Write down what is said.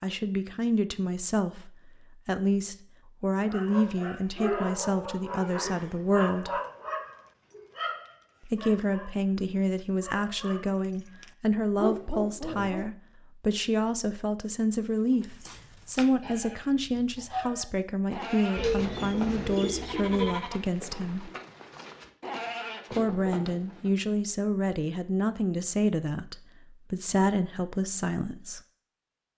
I should be kinder to myself, at least, were I to leave you and take myself to the other side of the world." It gave her a pang to hear that he was actually going, and her love pulsed higher, but she also felt a sense of relief, somewhat as a conscientious housebreaker might feel upon finding the door securely locked against him. Poor Brandon, usually so ready, had nothing to say to that, but sat in helpless silence.